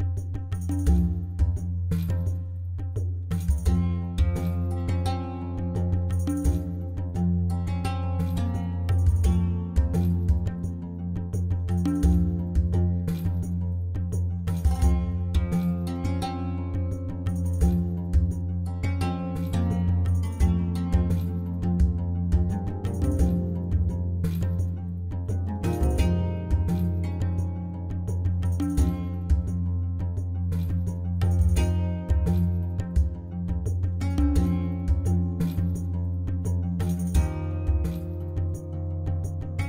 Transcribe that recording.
(no speech)